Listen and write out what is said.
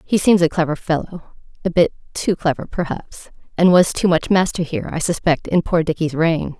He seems a clever fellow. A bit too clever, perhaps. And was too much master here, I suspect, in poor Dickie's reign.